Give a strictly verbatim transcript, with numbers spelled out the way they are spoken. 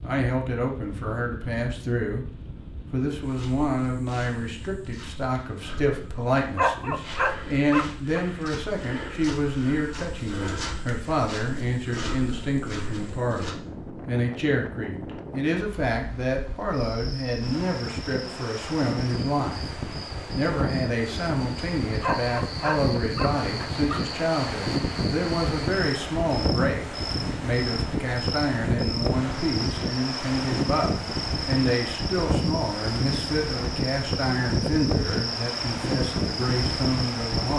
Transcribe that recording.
I held it open for her to pass through, for this was one of my restricted stock of stiff politenesses, and then for a second she was near touching me. Her father answered indistinctly from the parlor, and a chair creaked. It is a fact that Parload had never stripped for a swim in his life, never had a simultaneous bath all over his body since his childhood. There was a very small grate, made of cast iron in one piece and painted buff, and a still smaller misfit of a cast iron fender that confessed the gray stones of the heart.